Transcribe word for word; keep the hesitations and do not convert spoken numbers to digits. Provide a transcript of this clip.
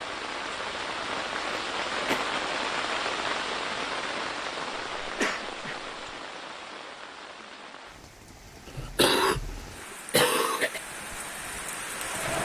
(no speech)